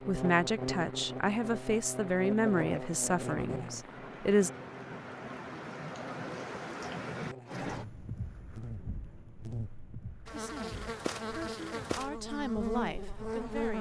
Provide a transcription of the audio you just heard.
With magic touch, I have effaced the very memory of his sufferings. It is our time of life, but very